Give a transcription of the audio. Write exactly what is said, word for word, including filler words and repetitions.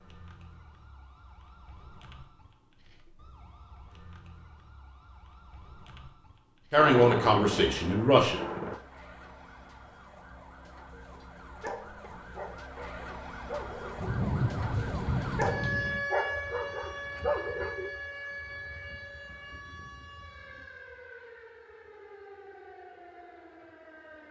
Carrying on a conversation in Russian.